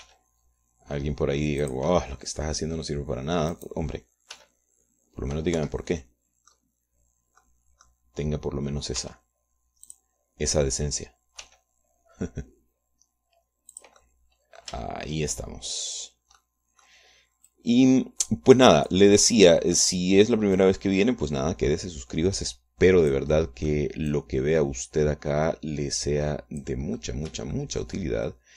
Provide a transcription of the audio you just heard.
alguien por ahí diga, wow, lo que estás haciendo no sirve para nada, hombre, por lo menos dígame por qué. Tenga por lo menos esa decencia. Ahí estamos. Y pues nada, le decía, si es la primera vez que viene, pues nada, quédese, suscríbase. Espero de verdad que lo que vea usted acá le sea de mucha utilidad.